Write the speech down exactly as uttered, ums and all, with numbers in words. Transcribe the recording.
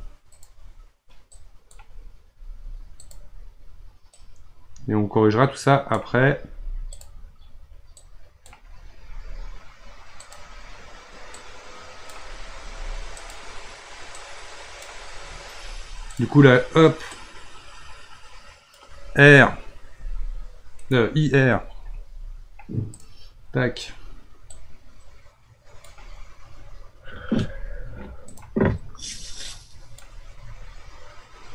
Et on corrigera tout ça après. Du coup là, hop, R, euh, I R, tac.